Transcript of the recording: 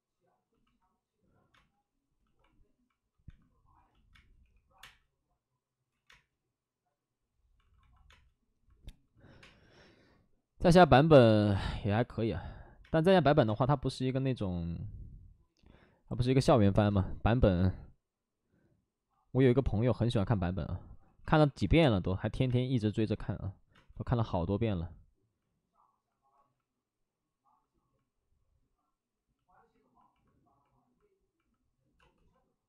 在下版本也还可以啊，但在下版本的话，它不是一个那种，它不是一个校园番嘛。版本，我有一个朋友很喜欢看版本啊，看了几遍了都，还天天一直追着看啊，都看了好多遍了。